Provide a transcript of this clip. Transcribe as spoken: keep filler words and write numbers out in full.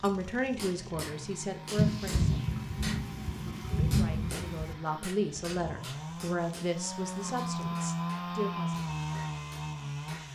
On returning to his quarters, he sent for a friend to write and wrote of La Police a letter, whereof this was the substance. Dear Cousin,